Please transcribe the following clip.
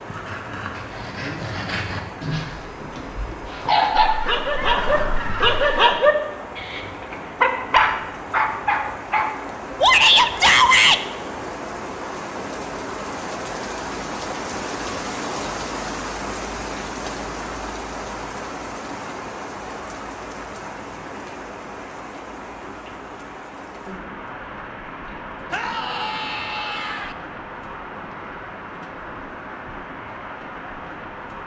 (no speech)